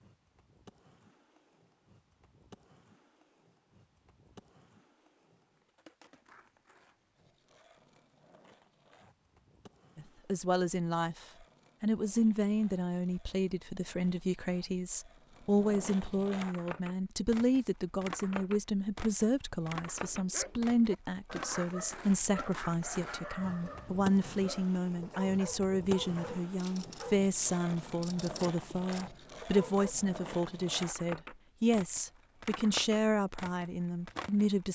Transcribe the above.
as well as in life, and it was in vain that I only pleaded for the friend of Eucrates, always imploring the old man to believe that the gods in their wisdom had preserved Callias for some splendid act of service and sacrifice yet to come. For one fleeting moment I only saw a vision of her young, fair son falling before the foe, but her voice never faltered as she said, "Yes, we can share our pride in them, admit of